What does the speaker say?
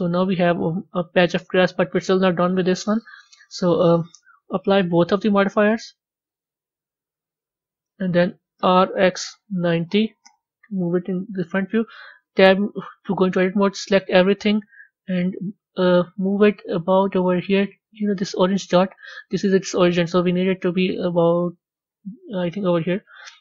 So now we have a patch of grass, but we're still not done with this one. So apply both of the modifiers, and then RX90 to move it in the front view. Tab to go into edit mode, select everything and move it about over here. You know, this orange dot, this is its origin, so we need it to be about, I think, over here.